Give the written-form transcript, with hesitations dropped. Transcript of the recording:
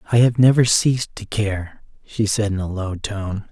"I have never ceased to care," she said in a low tone.